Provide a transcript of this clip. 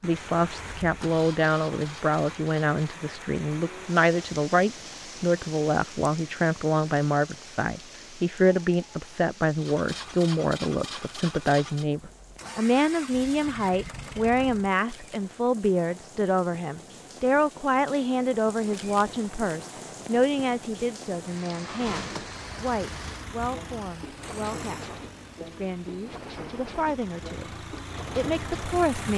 Lee Frost capped low down over his brow as he went out into the street and looked neither to the right nor to the left while he tramped along by Margaret's side. He feared of being upset by the words, still more the looks of sympathizing neighbors. A man of medium height, wearing a mask and full beard, stood over him. Darrell quietly handed over his watch and purse, noting as he did so the man's hand. White, well-formed, well-kept. Grandee, to the farthing or two. It makes the poorest man